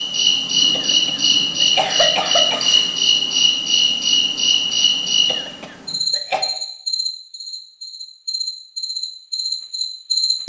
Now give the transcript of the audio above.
(no speech)